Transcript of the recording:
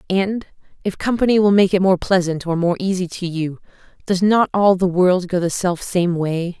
And if company will make it more pleasant or more easy to you, does not all the world go the self-same way?